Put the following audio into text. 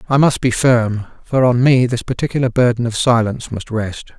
I must be firm, for on me this particular burden of silence must rest.